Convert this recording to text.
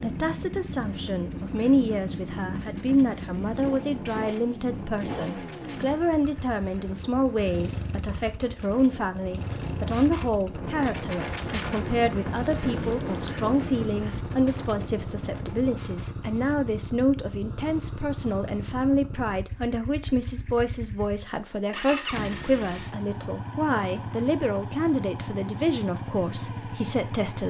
The tacit assumption of many years with her had been that her mother was a dry, limited person, clever and determined in small ways that affected her own family, but on the whole, characterless as compared with other people of strong feelings and responsive susceptibilities. And now this note of intense personal and family pride, under which Mrs. Boyce's voice had for the first time quivered a little. "Why, the Liberal candidate for the division, of course," he said testily.